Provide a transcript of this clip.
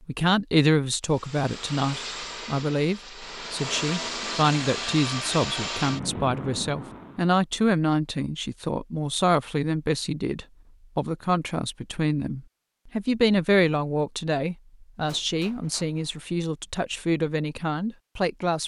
"We can't either of us talk about it tonight, I believe," said she, finding that tears and sobs would come in spite of herself. "And I too am 19, she thought, more sorrowfully than Bessie did, of the contrast between them. "Have you been a very long walk today?" asked she, on seeing his refusal to touch food of any kind. Plate glass